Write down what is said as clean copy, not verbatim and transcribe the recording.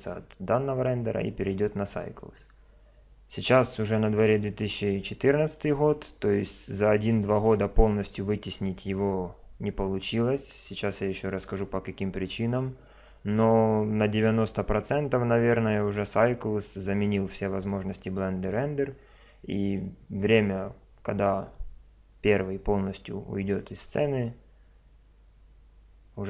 от данного рендера и перейдет на Cycles. Сейчас уже на дворе 2014 год, то есть за 1-2 года полностью вытеснить его не получилось. Сейчас я еще расскажу по каким причинам. Но на 90%, наверное, уже Cycles заменил все возможности Blender Render. И время, когда первый полностью уйдет из сцены, уже